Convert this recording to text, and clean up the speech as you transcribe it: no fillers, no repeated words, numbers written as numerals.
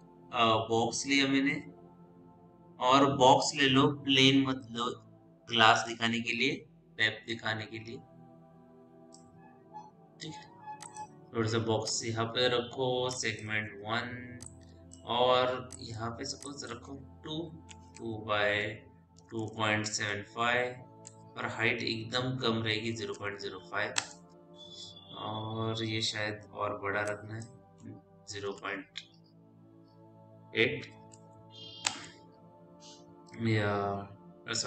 Box लिया मैंने, और बॉक्स ले लो, प्लेन मत लो, ग्लास दिखाने के लिए, टैप दिखाने के लिए। ठीक है, थोड़ा सा बॉक्स यहाँ पे रखो, सेगमेंट 1, और यहाँ पे सपोज रखो 2 बाय 2.75, और हाइट एकदम कम रहेगी 0.05, और ये शायद और बड़ा रखना है 0.8 या